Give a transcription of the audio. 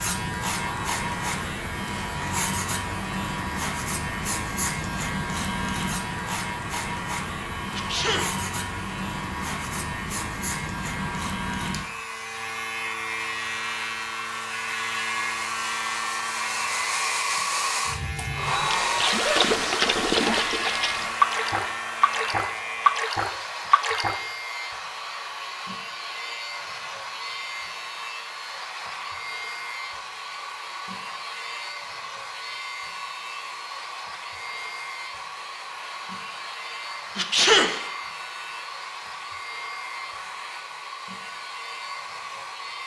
(no speech)